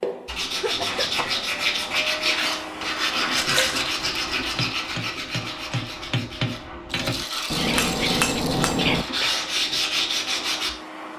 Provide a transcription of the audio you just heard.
(no speech)